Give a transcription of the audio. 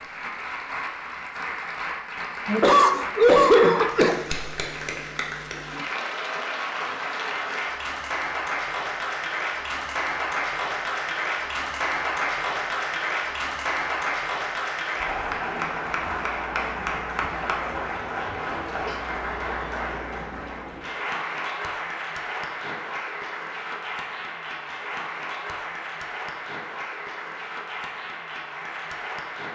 (no speech)